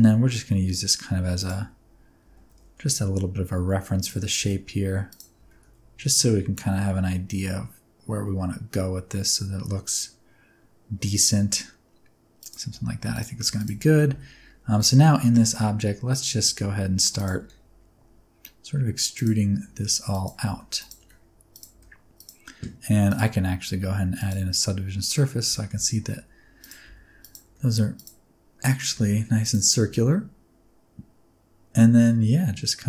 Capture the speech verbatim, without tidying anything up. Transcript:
And then we're just going to use this kind of as a, just a little bit of a reference for the shape here, just so we can kind of have an idea of where we want to go with this so that it looks decent. Something like that I think is going to be good. Um, so now in this object, let's just go ahead and start sort of extruding this all out. And I can actually go ahead and add in a subdivision surface so I can see that those are actually nice and circular. And then, yeah, just kind